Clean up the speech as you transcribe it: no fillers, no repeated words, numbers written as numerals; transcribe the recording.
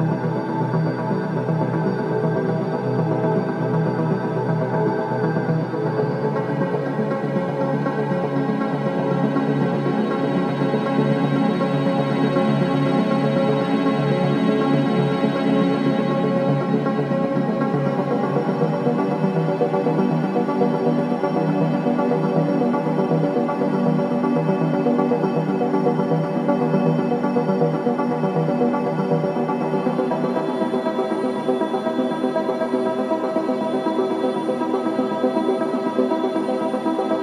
(no speech)